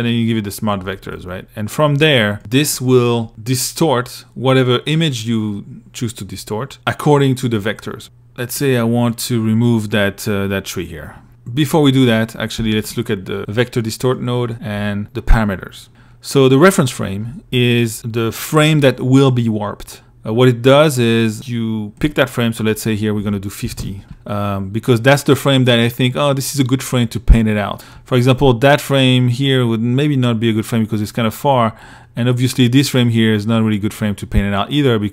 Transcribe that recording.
and then you give it the smart vectors, right? And from there, this will distort whatever image you choose to distort according to the vectors. Let's say I want to remove that tree here. Before we do that, actually, let's look at the vector distort node and the parameters. So the reference frame is the frame that will be warped. What it does is you pick that frame. So let's say here we're going to do 50 because that's the frame that I think, oh, this is a good frame to paint it out. For example, that frame here would maybe not be a good frame because it's kind of far. And obviously this frame here is not a really good frame to paint it out either